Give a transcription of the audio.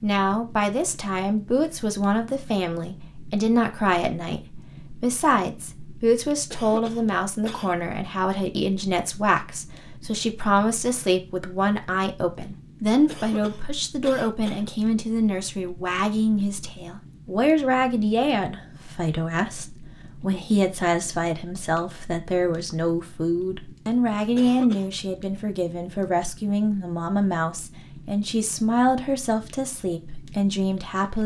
Now, by this time, Boots was one of the family and did not cry at night. Besides, Boots was told of the mouse in the corner and how it had eaten Jeanette's wax, so she promised to sleep with one eye open. Then Fido pushed the door open and came into the nursery wagging his tail. "Where's Raggedy Ann?" Fido asked, when he had satisfied himself that there was no food. Then Raggedy Ann knew she had been forgiven for rescuing the Mama Mouse, and she smiled herself to sleep and dreamed happily